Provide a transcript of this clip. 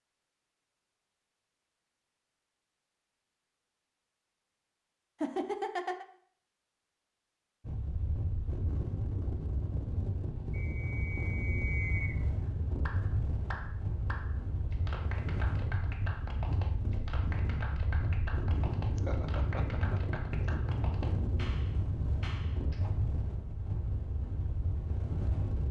(no speech)